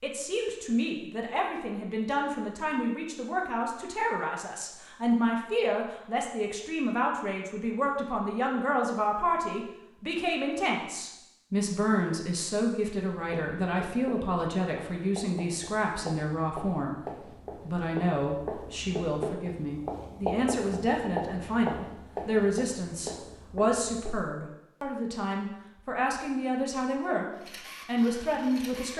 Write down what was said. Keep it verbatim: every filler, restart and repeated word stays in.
It seemed to me that everything had been done from the time we reached the workhouse to terrorize us, and my fear lest the extreme of outrage would be worked upon the young girls of our party became intense. Miss Burns is so gifted a writer that I feel apologetic for using these scraps in their raw form, but I know she will forgive me. The answer was definite and final. Their resistance was superb. Part of the time for asking the others how they were, and was threatened with a